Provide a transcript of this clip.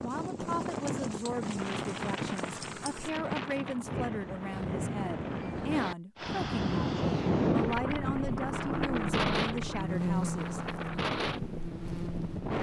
While the prophet was absorbed in these reflections, a pair of ravens fluttered around his head and, croaking loudly, alighted on the dusty ruins of one of the shattered houses.